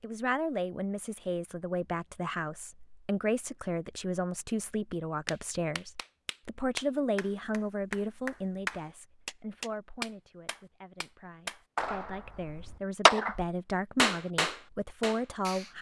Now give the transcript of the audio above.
It was rather late when Mrs. Hayes led the way back to the house, and Grace declared that she was almost too sleepy to walk upstairs. The portrait of a lady hung over a beautiful inlaid desk, and Flora pointed to it with evident pride. Bed like theirs, there was a big bed of dark mahogany with 4 tall,